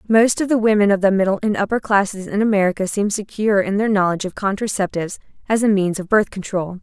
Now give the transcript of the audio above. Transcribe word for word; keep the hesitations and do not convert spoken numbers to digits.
Most of the women of the middle and upper classes in America seem secure in their knowledge of contraceptives as a means of birth control.